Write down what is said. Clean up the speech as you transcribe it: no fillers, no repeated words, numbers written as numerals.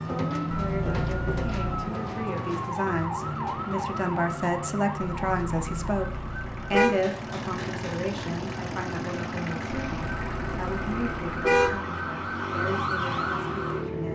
Someone pointed out that we can hang 2 or 3 of these designs, Mr. Dunbar said, selecting the drawings as he spoke. And if, upon consideration, I find that one of them looks suitable, I will communicate it to the furnisher. There is little necessity for doing